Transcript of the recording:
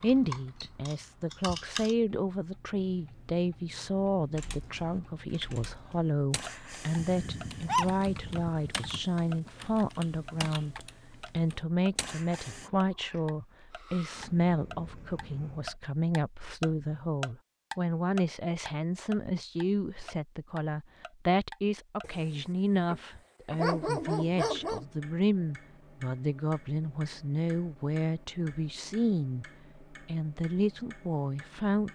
Indeed, as the clock sailed over the tree, Davy saw that the trunk of it was hollow, and that a bright light was shining far underground, and to make the matter quite sure, a smell of cooking was coming up through the hole. "When one is as handsome as you," said the collar, "that is occasion enough." Over the edge of the brim, but the goblin was nowhere to be seen, and the little boy found